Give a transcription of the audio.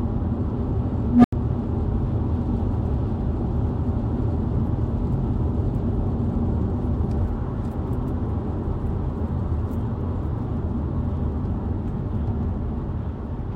(no speech)